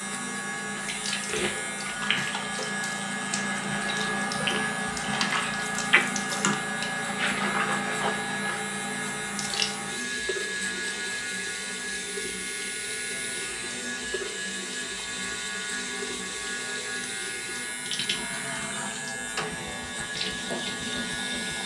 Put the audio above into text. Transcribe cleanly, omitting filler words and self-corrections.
(no speech)